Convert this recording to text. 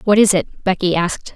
What is it? Becky asked.